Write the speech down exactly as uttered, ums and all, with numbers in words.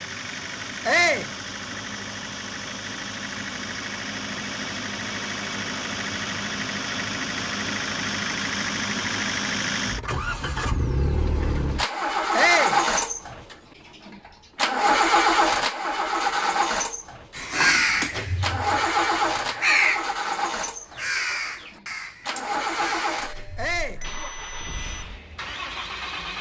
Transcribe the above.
Hey!